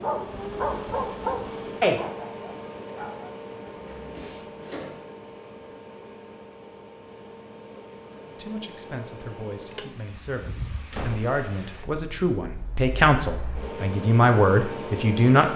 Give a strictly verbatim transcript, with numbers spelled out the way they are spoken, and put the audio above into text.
Hey. Too much expense with her boys to keep many servants, and the argument was a true one. Pay counsel. I give you my word, if you do not